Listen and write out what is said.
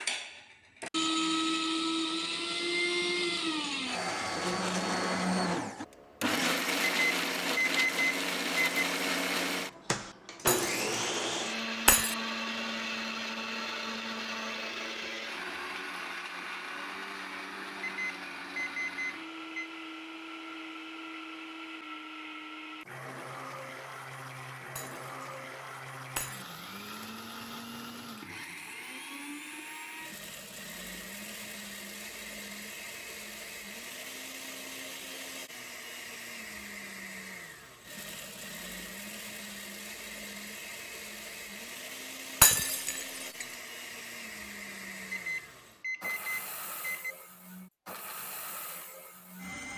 (no speech)